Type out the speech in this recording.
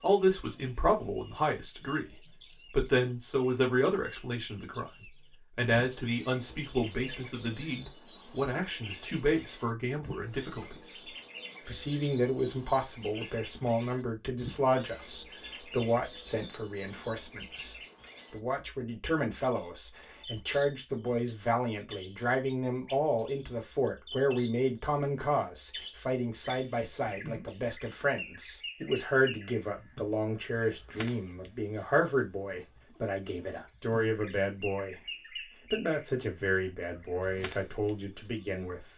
All this was improbable in the highest degree, but then so was every other explanation of the crime. And as to the unspeakable baseness of the deed, what action is too base for a gambler in difficulties? Perceiving that it was impossible with their small number to dislodge us, the watch sent for reinforcements. The watch were determined fellows, and charged the boys valiantly, driving them all into the fort, where we made common cause, fighting side by side like the best of friends. It was hard to give up the long-cherished dream of being a Harvard boy, but I gave it up. Story of a bad boy, but not such a very bad boy as I told you to begin with.